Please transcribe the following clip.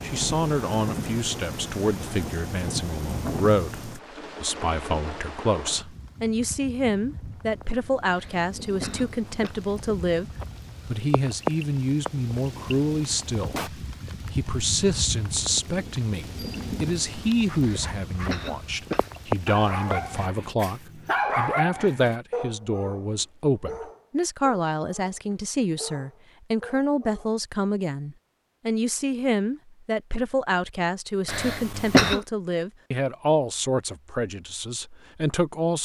She sauntered on a few steps toward the figure advancing along the road. The spy followed her close. And you see him, that pitiful outcast who is too contemptible to live? But he has even used me more cruelly still. He persists in suspecting me. It is he who is having me watched. He dined at 5 o'clock, and after that his door was open. Miss Carlyle is asking to see you, sir, and Colonel Bethel's come again. And you see him, that pitiful outcast who is too contemptible to live? He had all sorts of prejudices, and took all